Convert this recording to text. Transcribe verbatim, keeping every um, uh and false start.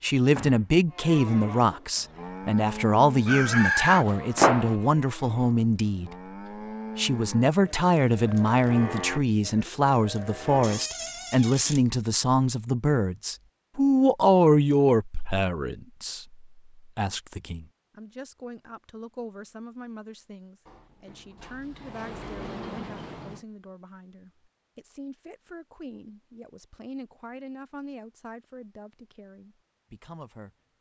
She lived in a big cave in the rocks, and after all the years in the tower, it seemed a wonderful home indeed. She was never tired of admiring the trees and flowers of the forest and listening to the songs of the birds. "Who are your parents?" asked the king. "I'm just going up to look over some of my mother's things," and she turned to the back stairway and went up, closing the door behind her. It seemed fit for a queen, yet was plain and quiet enough on the outside for a dove to carry. "Become of her